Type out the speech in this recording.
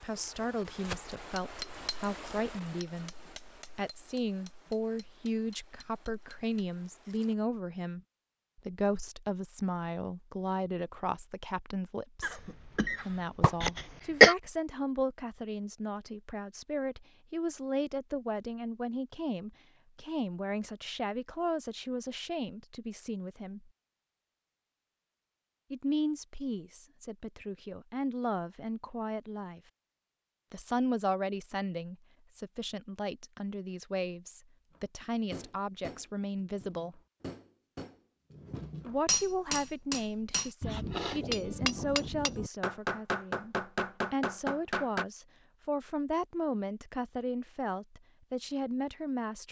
How startled he must have felt, how frightened even, at seeing 4 huge copper craniums leaning over him. The ghost of a smile glided across the captain's lips, and that was all. To vex and humble Catherine's naughty, proud spirit, he was late at the wedding, and when he came wearing such shabby clothes that she was ashamed to be seen with him. "It means peace," said Petruchio, "and love and quiet life." The sun was already sending sufficient light under these waves. The tiniest objects remained visible. "What you will have it named," she said, "it is, and so it shall be so for Catherine." And so it was, for from that moment Catherine felt that she had met her master